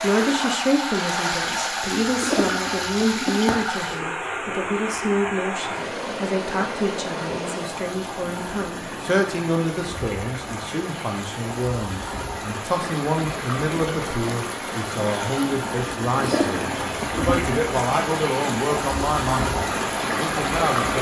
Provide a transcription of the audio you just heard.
Nor did she shrink from his embrace, but even smiled and leaned nearer to him with a little smooth motion, as they talked to each other in some strange foreign tongue. Searching under the stones, he soon found some worms, and tossing one into the middle of the pool, he saw 100 fish rise to him. Wait a bit while I go below and work on my mind.